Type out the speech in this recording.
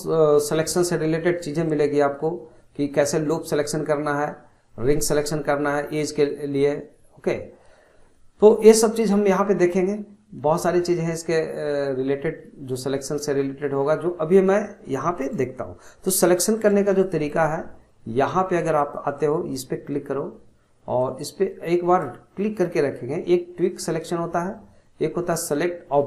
Selection से related चीजें मिलेगी आपको कि कैसे लूप सिलेक्शन करना है, रिंग सिलेक्शन करना है एज के लिए। ओके, तो ये सब चीज हम यहाँ पे देखेंगे। बहुत सारी चीजें हैं इसके रिलेटेड जो सिलेक्शन से रिलेटेड होगा, जो अभी मैं यहाँ पे देखता हूँ। तो सिलेक्शन करने का जो तरीका है, यहाँ पे अगर आप आते हो इस पे क्लिक करो और इस पे एक बार क्लिक करके रखेंगे। एक ट्विक सिलेक्शन होता है, एक होता है सेलेक्ट